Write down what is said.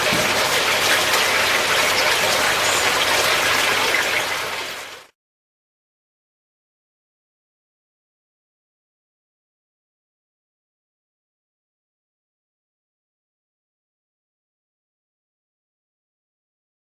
(no speech)